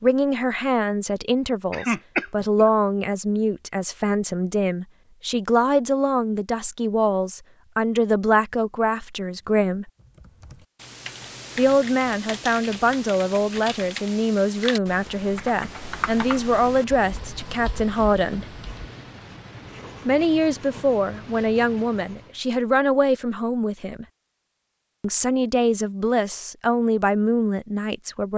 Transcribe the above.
wringing her hands at intervals, but long as mute as phantom dim. She glides along the dusky walls, under the black oak rafters grim. The old man had found a bundle of old letters in Nemo's room after his death, and these were all addressed to Captain Hawdon. Many years before, when a young woman, she had run away from home with him. Sunny days of bliss only by moonlit nights were